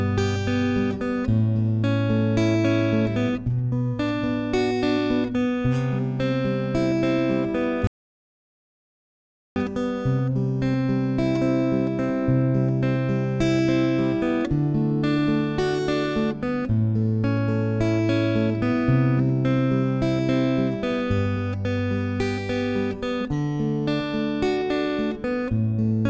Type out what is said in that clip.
(no speech)